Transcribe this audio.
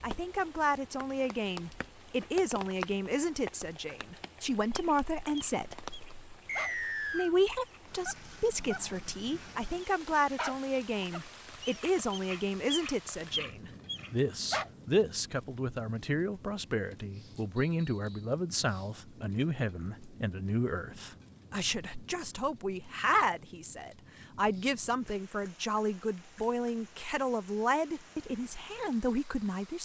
"I think I'm glad it's only a game. It is only a game, isn't it?" said Jane. She went to Martha and said, "May we have just biscuits for tea?" "I think I'm glad it's only a game. It is only a game, isn't it?" said Jane. This, coupled with our material prosperity, will bring into our beloved South a new heaven and a new earth. "I should just hope we had," he said. "I'd give something for a jolly good boiling kettle of lead." In his hand, though he could neither